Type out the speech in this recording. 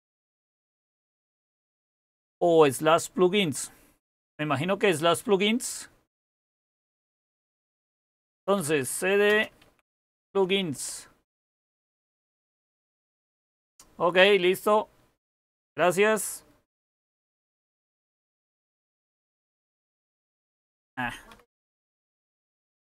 O /plugins. Me imagino que /plugins. Entonces, cd plugins. Ok, listo. Gracias.